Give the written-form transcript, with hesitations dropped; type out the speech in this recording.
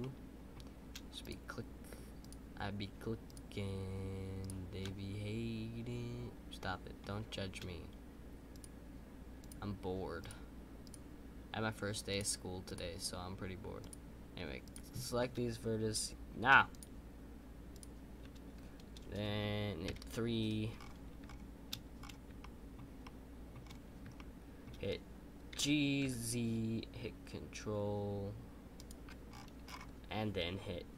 I be clicking, they be hating. Stop it, don't judge me. I'm bored. I had my first day of school today, so I'm pretty bored. Anyway, select these vertices now. Then hit 3. Hit GZ, hit Control, and then hit